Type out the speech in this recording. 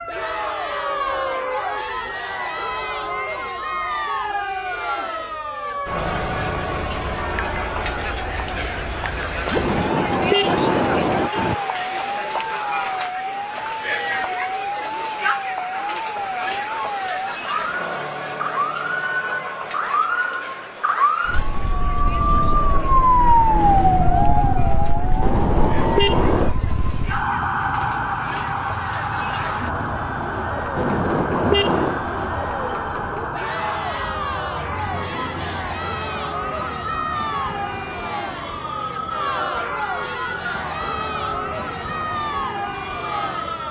(no speech)